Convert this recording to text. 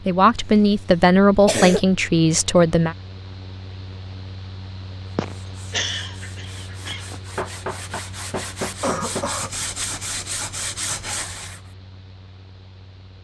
They walked beneath the venerable flanking trees toward the mountain.